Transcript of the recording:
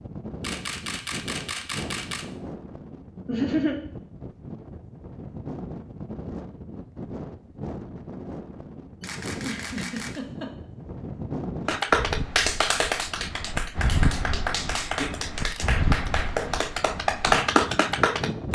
(no speech)